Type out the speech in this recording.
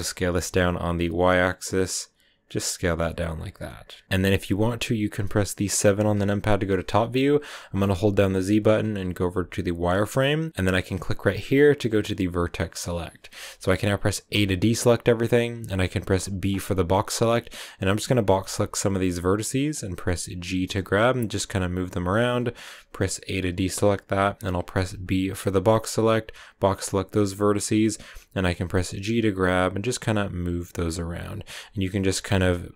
Scale this down on the y-axis, just scale that down like that. And then if you want to, you can press the 7 on the numpad to go to top view. I'm going to hold down the Z button and go over to the wireframe, and then I can click right here to go to the vertex select. So I can now press A to deselect everything, and I can press B for the box select, and I'm just going to box select some of these vertices and press G to grab and just kind of move them around. Press A to deselect that, and I'll press B for the box select those vertices, and I can press G to grab and just kind of move those around. And you can just kind of